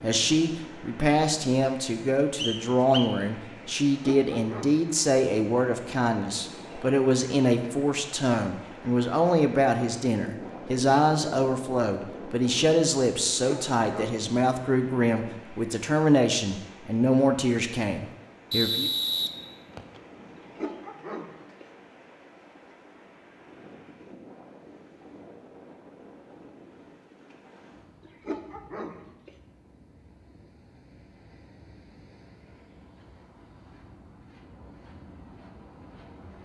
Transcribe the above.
As she repassed him to go to the drawing room, she did indeed say a word of kindness, but it was in a forced tone, and was only about his dinner. His eyes overflowed, but he shut his lips so tight that his mouth grew grim with determination, and no more tears came.